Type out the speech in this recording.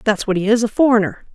That's what he is, a foreigner.